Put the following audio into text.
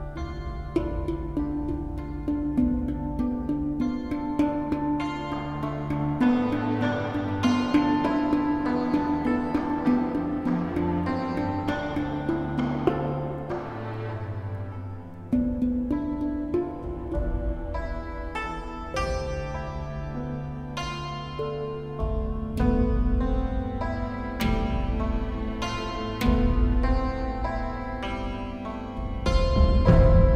(no speech)